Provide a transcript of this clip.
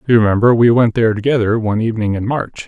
You remember, we went there together one evening in March.